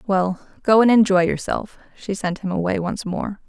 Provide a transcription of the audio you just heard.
"Well, go and enjoy yourself." She sent him away once more.